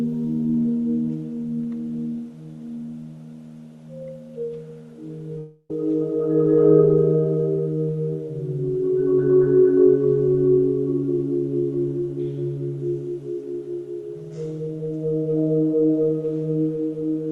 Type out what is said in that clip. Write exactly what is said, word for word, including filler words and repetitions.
(no speech)